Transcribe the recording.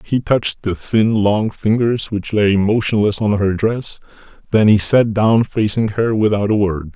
He touched the thin, long fingers which lay motionless on her dress. Then he sat down facing her without a word.